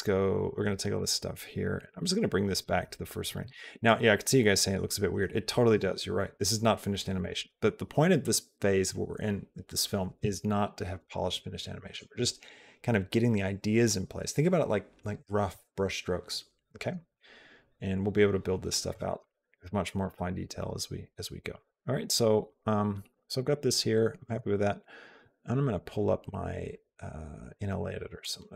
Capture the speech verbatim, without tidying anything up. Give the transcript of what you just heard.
go, we're going to take all this stuff here. I'm just going to bring this back to the first frame. Now, yeah, I can see you guys saying it looks a bit weird. It totally does. You're right. This is not finished animation. But the point of this phase, what we're in with this film, is not to have polished finished animation. We're just kind of getting the ideas in place. Think about it like, like rough brush strokes. Okay. And we'll be able to build this stuff out with much more fine detail as we, as we go. All right. So, um, so I've got this here. I'm happy with that. And I'm going to pull up my uh, N L A editor. So